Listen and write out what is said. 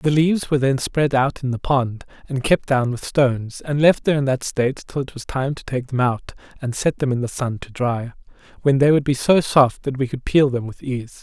The leaves were then spread out in the pond and kept down with stones and left there in that state till it was time to take them out and set them in the sun to dry, when they would be so soft that we could peel them with ease.